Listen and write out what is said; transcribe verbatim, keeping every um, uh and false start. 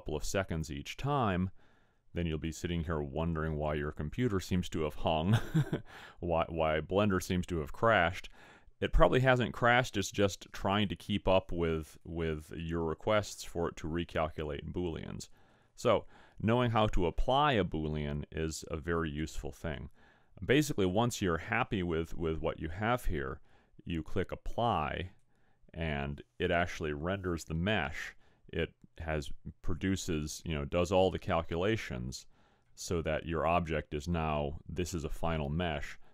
couple of seconds each time, then you'll be sitting here wondering why your computer seems to have hung, why, why Blender seems to have crashed. It probably hasn't crashed, it's just trying to keep up with, with your requests for it to recalculate Booleans. So, knowing how to apply a Boolean is a very useful thing. Basically, once you're happy with, with what you have here, you click Apply, and it actually renders the mesh. It has produces, you know, does all the calculations so that your object is now, this is a final mesh